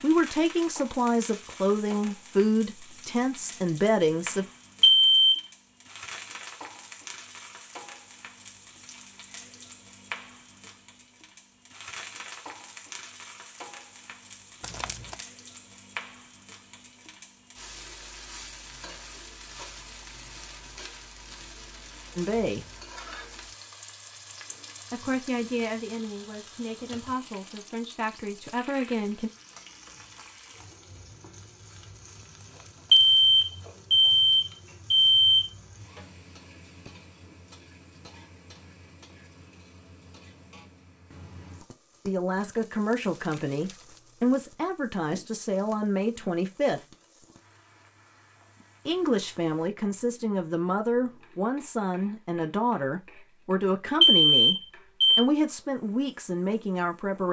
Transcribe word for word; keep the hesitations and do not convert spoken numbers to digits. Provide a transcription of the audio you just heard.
We were taking supplies of clothing, food, tents, and bedding sufficient bay. Of course, the idea of the enemy was to make it impossible for French factories to ever again con- the Alaska Commercial Company, and was advertised to sail on May twenty-fifth. English family consisting of the mother, one son, and a daughter were to accompany me, and we had spent weeks in making our preparations.